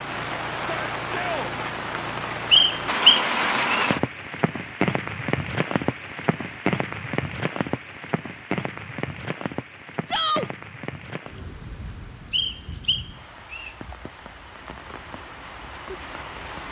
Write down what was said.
(no speech)